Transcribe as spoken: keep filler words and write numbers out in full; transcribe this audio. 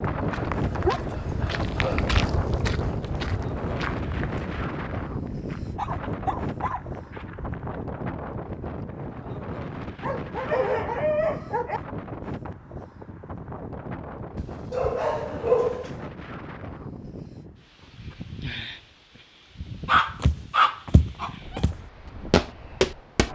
(no speech)